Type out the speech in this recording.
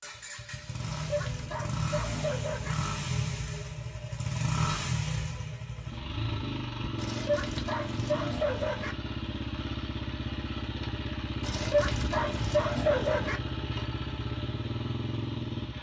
(no speech)